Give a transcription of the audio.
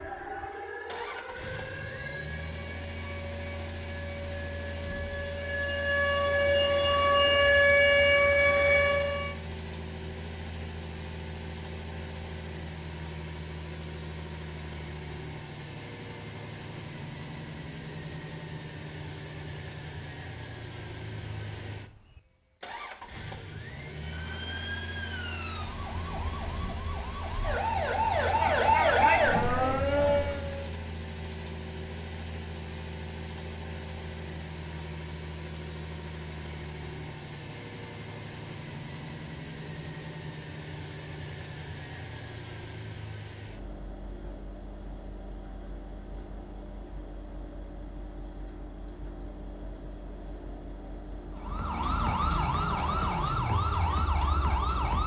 (no speech)